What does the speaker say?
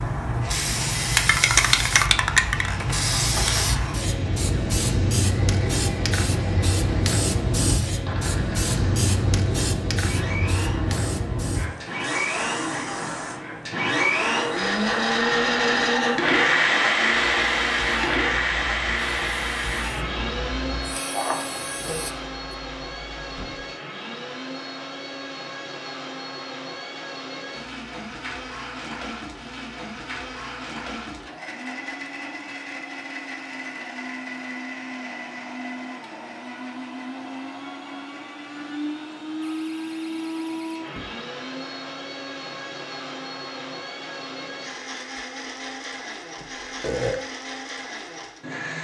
(no speech)